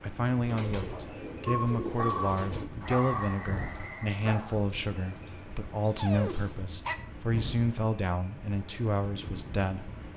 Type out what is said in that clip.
I finally unyoked, gave him a quart of lard, a gill of vinegar, and a handful of sugar, but all to no purpose, for he soon fell down and in 2 hours was dead.